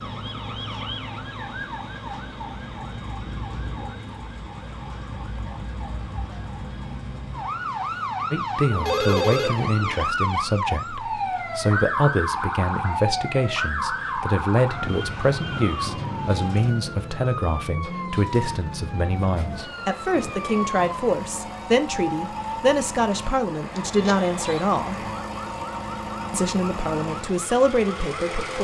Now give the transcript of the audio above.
Great deal to awaken an interest in the subject, so that others began investigations that have led to its present use as a means of telegraphing to a distance of many miles. At first the king tried force, then treaty, then a Scottish parliament which did not answer at all. Opposition in the parliament to his celebrated paper put forth